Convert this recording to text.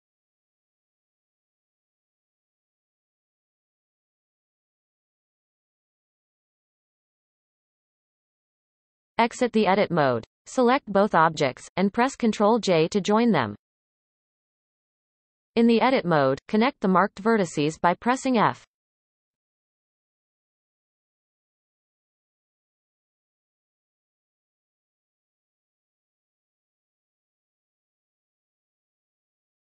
Exit the edit mode. Select both objects, and press Ctrl-J to join them. In the edit mode, connect the marked vertices by pressing F.